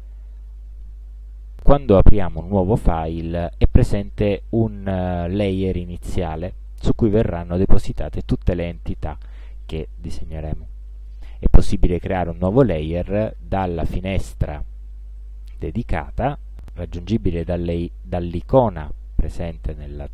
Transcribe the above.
Quando apriamo un nuovo file è presente un layer iniziale su cui verranno depositate tutte le entità che disegneremo. È possibile creare un nuovo layer dalla finestra dedicata, raggiungibile dall'icona presente nella